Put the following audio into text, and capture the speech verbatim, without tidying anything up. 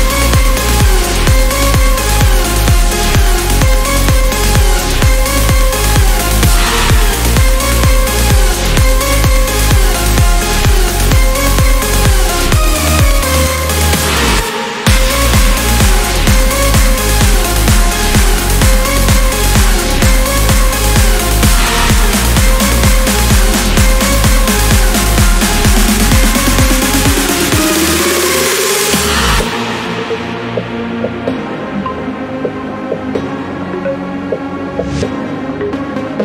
(no speech)